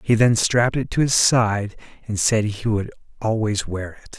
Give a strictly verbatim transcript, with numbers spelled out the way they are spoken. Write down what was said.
He then strapped it to his side and said he would always wear it.